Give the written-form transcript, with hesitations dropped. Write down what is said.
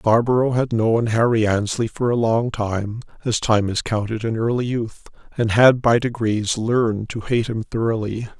Barbaro had known Harry Annesley for a long time, as time is counted in early youth, and had by degrees learned to hate him thoroughly.